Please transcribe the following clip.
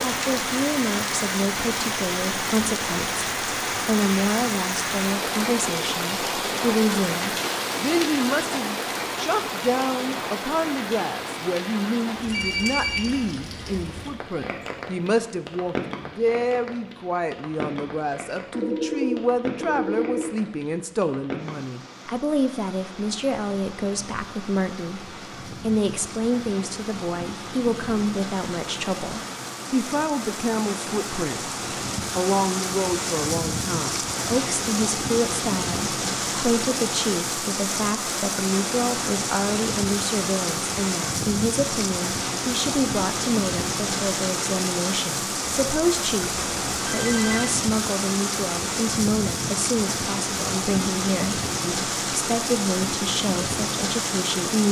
After a few remarks of no particular consequence, and a more or less general conversation, he resumed. Then he must have jumped down upon the grass where he knew he would not leave any footprint. He must have walked very quietly on the grass up to the tree where the traveler was sleeping and stolen the money. I believe that if Mr. Elliot goes back with Merton and they explain things to the boy, he will come without much trouble. He followed the camel's footprints along the road for a long time. Oakes, in his fluent style, acquainted the chief with the fact that the Negro was already under surveillance and that, in his opinion, he should be brought to Moda for further examination. Suppose, Chief, that we now smuggle the Negro into Mona as soon as possible and bring him here. We expected him to show such education